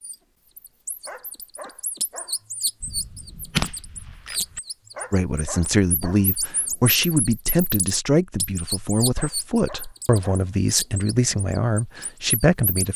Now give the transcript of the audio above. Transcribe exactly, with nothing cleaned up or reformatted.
Write what I sincerely believe, or she would be tempted to strike the beautiful form with her foot. Of one of these, and releasing my arm, she beckoned to me to